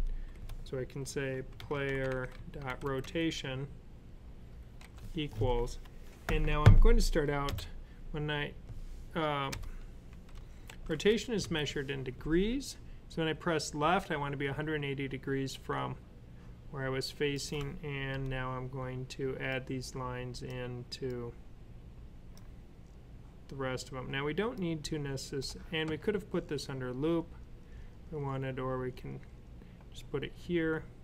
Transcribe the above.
So I can say player.rotation equals, and now I'm going to start out when rotation is measured in degrees. So when I press left, I want to be 180 degrees from where I was facing, and now I'm going to add these lines into the rest of them. Now we don't need to necessarily, and we could have put this under loop if we wanted, or we can just put it here.